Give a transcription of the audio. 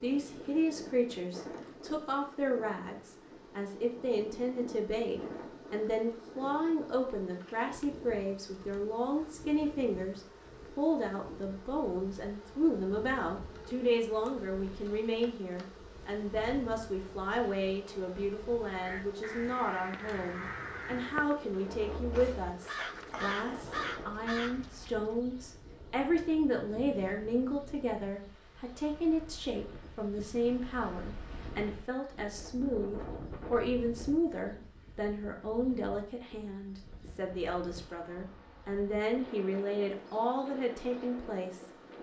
These hideous creatures took off their rags, as if they intended to bathe, and then clawing open the grassy graves with their long skinny fingers, pulled out the bones and threw them about. 2 days longer we can remain here, and then must we fly away to a beautiful land which is not our home. And how can we take you with us? Glass, iron, stones, everything that lay there mingled together, had taken its shape from the same power, and felt as smooth, or even smoother, than her own delicate hand, said the eldest brother, and then he related all that had taken place.